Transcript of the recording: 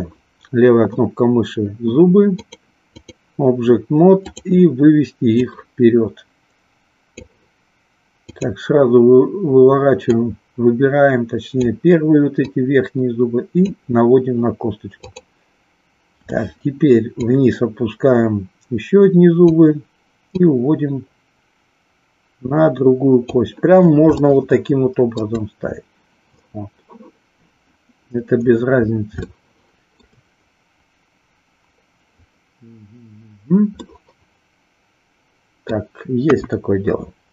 Левая кнопка мыши зубы, Object Mode и вывести их вперед. Так, сразу выворачиваем, выбираем, точнее, первые вот эти верхние зубы и наводим на косточку. Так, теперь вниз опускаем еще одни зубы и уводим на другую кость. Прям можно вот таким вот образом ставить. Вот. Это без разницы. Так, есть такое дело.